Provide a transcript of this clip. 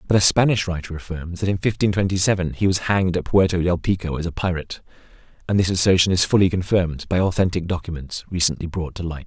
but a Spanish writer affirms that in 1527 he was hanged at Puerto del Pico as a pirate, and this assertion is fully confirmed by authentic documents recently brought to light.